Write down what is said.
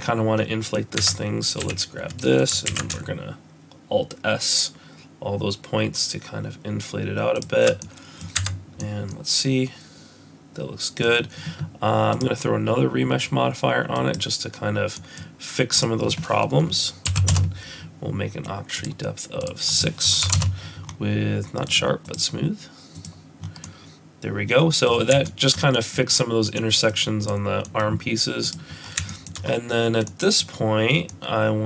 kind of want to inflate this thing, so let's grab this, and then we're going to Alt-S all those points to kind of inflate it out a bit. And let's see, that looks good. I'm going to throw another remesh modifier on it just to kind of fix some of those problems. And we'll make an octree depth of 6 with not sharp but smooth. There we go. So that just kind of fixed some of those intersections on the arm pieces. And then at this point, I